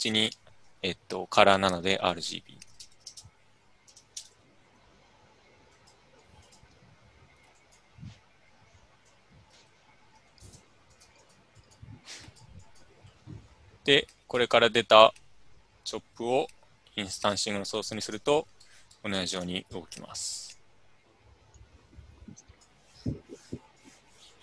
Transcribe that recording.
ちに、カラーなので RGB。で、これから出たチョップをインスタンシングのソースにすると、同じように動きます。